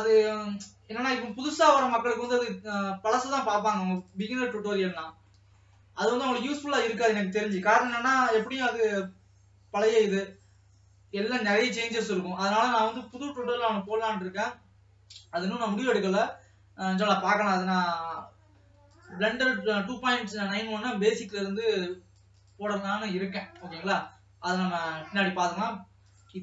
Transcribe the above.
அது என்னன்னா இப்போ புதுசா வர மக்களுக்கு வந்து அது பழசுதான் பார்ப்பாங்க அவங்க பிகினர் டுட்டோரியல்னா. அது வந்து அவங்களுக்கு யூஸ்ஃபுல்லா இருக்காது எனக்கு தெரிஞ்சு. காரணம் என்னன்னா எப்படியும் அது பழைய இது எல்லாம் நிறைய சேஞ்சஸ் இருக்கும். அதனால நான் வந்து புது டுட்டோரியல் அவனை போடலான்னு இருக்கேன். அது இன்னும் நான் முடிவு எடுக்கல. பார்க்கலாம். அது நான் பிளெண்டர் 2.91 பேசிக்ல இருந்து போடலான்னு இருக்கேன். ஓகேங்களா, அதை நம்ம பின்னாடி பார்த்துக்கலாம்.